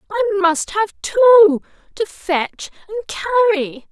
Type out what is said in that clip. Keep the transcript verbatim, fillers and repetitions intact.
I must have two to fetch and carry.